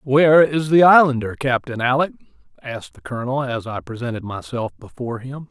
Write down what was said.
"Where is the islander, Captain Alick?" asked the colonel as I presented myself before him.